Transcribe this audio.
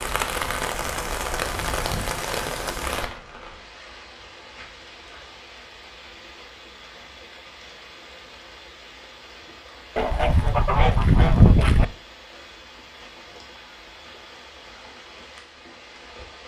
(no speech)